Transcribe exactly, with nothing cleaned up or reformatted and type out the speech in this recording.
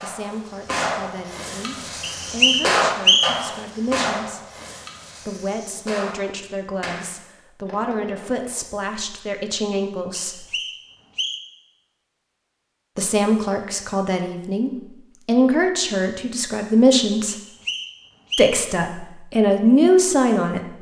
Sam Clark called that evening and encouraged her to describe the missions. The wet snow drenched their gloves. The water underfoot splashed their itching ankles. The Sam Clarks called that evening and encouraged her to describe the missions. Fixed up, and a new sign on it